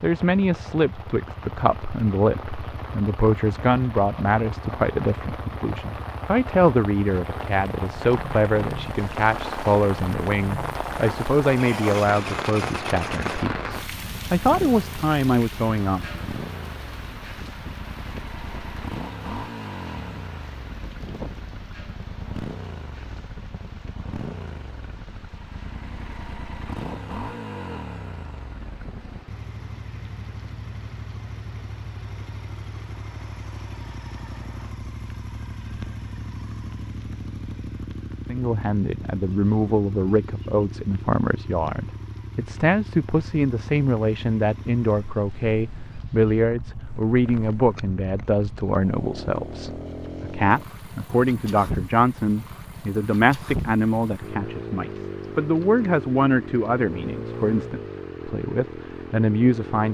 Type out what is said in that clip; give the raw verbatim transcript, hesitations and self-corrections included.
There's many a slip twixt the cup and the lip, and the poacher's gun brought matters to quite a different conclusion. If I tell the reader of a cat that is so clever that she can catch swallows on their wing, I suppose I may be allowed to close this chapter in peace. I thought it was time I was going on. Single-handed at the removal of a rick of oats in a farmer's yard. It stands to pussy in the same relation that indoor croquet, billiards, or reading a book in bed does to our noble selves. A cat, according to Doctor Johnson, is a domestic animal that catches mice. But the word has one or two other meanings. For instance, play with and amuse a fine